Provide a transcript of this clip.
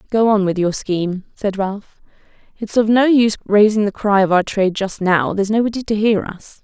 "Go on with your scheme," said Ralph. "It's of no use raising the cry of our trade just now. There's nobody to hear us."